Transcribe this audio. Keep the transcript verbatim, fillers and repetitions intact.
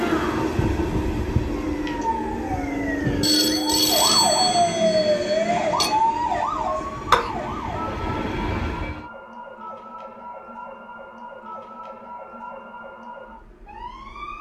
(no speech)